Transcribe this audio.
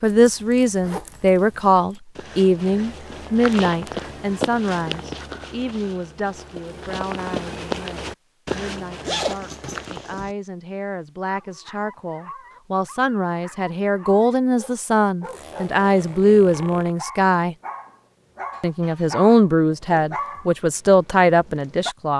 For this reason, they were called evening, midnight, and sunrise. Evening was dusky with brown eyes and hair. Midnight was dark with eyes and hair as black as charcoal, while sunrise had hair golden as the sun and eyes blue as morning sky. Thinking of his own bruised head, which was still tied up in a dishcloth.